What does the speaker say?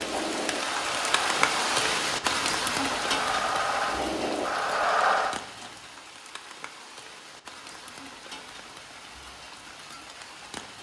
(no speech)